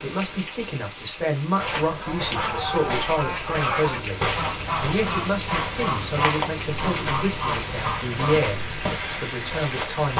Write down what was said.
It must be thick enough to stand much rough usage of the sort which I'll explain presently, and yet it must be thin so that it makes a pleasant whistling sound through the air, as the return of time